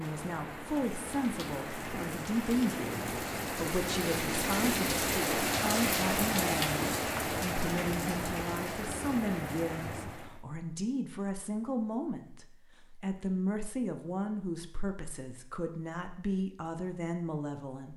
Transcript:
was now fully sensible of the deep injury for which she was responsible to this unhappy man, in permitting him to lie for so many years, or indeed for a single moment, at the mercy of one whose purposes could not be other than malevolent.